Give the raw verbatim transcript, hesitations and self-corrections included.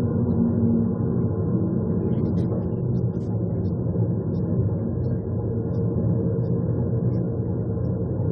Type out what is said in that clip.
(no speech)